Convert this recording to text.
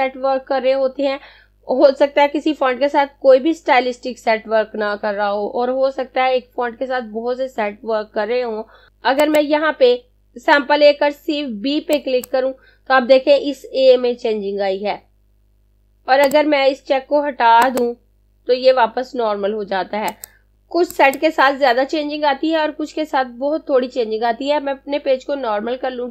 Set work कर रहे होते हैं। हो सकता है किसी फॉन्ट के साथ कोई भी स्टाइलिस्टिक सेट वर्क ना कर रहा हो, और हो सकता है एक फॉन्ट के साथ बहुत से सेट वर्क कर रहे हों। अगर मैं यहाँ पे सैंपल ए कर्सिव बी पे क्लिक करूं तो आप देखें इस ए में चेंजिंग आई है, और अगर मैं इस चेक को हटा दूं तो ये वापस नॉर्मल हो जाता है। कुछ सेट के साथ ज्यादा चेंजिंग आती है और कुछ के साथ बहुत थोड़ी चेंजिंग आती है। मैं अपने पेज को नॉर्मल कर लूं